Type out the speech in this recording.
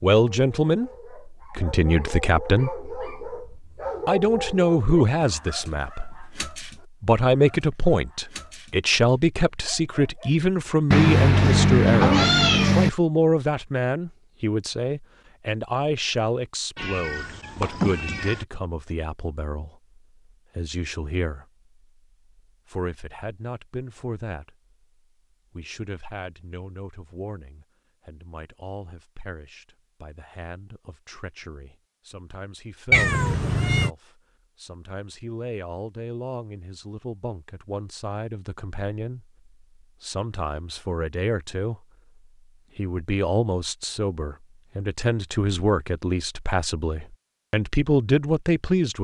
"Well, gentlemen," continued the captain, "I don't know who has this map, but I make it a point. It shall be kept secret even from me and Mr. Arrow. A trifle more of that, man," he would say, "and I shall explode." But good did come of the apple barrel, as you shall hear. For if it had not been for that, we should have had no note of warning, and might all have perished by the hand of treachery. Sometimes he fell himself, sometimes he lay all day long in his little bunk at one side of the companion, sometimes for a day or two he would be almost sober, and attend to his work at least passably. And people did what they pleased with